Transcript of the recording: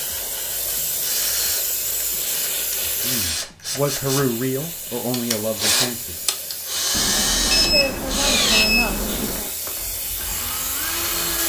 Was Haru real, or only a lovely fancy?